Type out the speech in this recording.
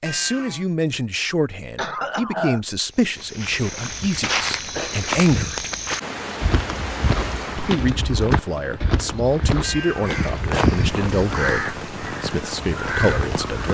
As soon as you mentioned shorthand, he became suspicious and showed uneasiness and anger. He reached his own flyer, a small 2-seater ornithopter finished in dull gray, Smith's favorite color, incidentally.